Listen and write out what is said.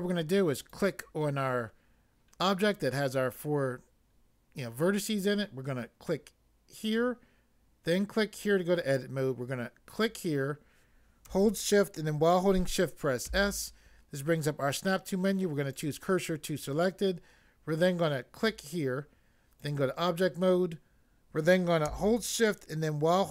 What we're going to do is click on our object that has our 4 vertices in it. We're going to click here, then click here to go to edit mode. We're going to click here, hold shift, and then while holding shift press S. This brings up our snap to menu. We're going to choose cursor to selected. We're then going to click here, then go to object mode. We're then going to hold shift, and then while